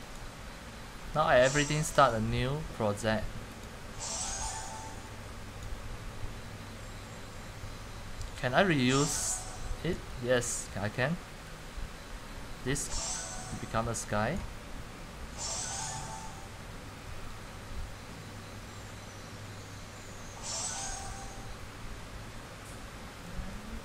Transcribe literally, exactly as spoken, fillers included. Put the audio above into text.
Now everything start a new project. Can I reuse it? Yes, I can. This become a sky.